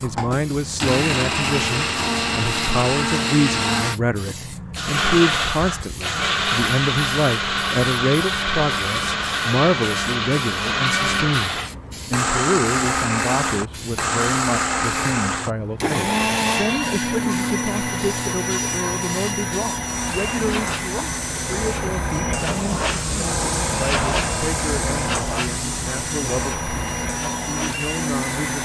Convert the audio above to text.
His mind was slow in acquisition, and his powers of reasoning and rhetoric improved constantly to the end of his life at a rate of progress marvelously regular and sustained. In Peru, we find Bacchus with very much the same style of thought. Then it's pretty to contradict that over the Nordic rock, regularly rock, 3 or 4 feet down in by his nature and natural levels. He was known